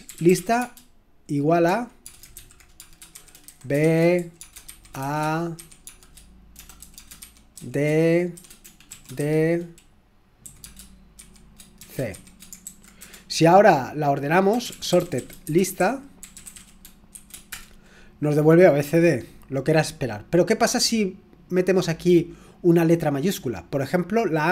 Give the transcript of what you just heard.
lista igual a B, A, D, D, C. Si ahora la ordenamos, sorted lista, nos devuelve ABCD, lo que era esperar. Pero ¿qué pasa si metemos aquí una letra mayúscula? Por ejemplo, la A